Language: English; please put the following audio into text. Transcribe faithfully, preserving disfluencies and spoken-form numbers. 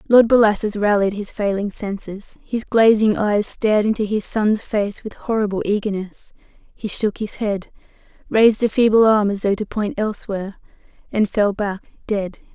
Lord Bellasis rallied his failing senses. His glazing eyes stared into his son's face with horrible eagerness. He shook his head, raised a feeble arm as though to point elsewhere, and fell back, dead,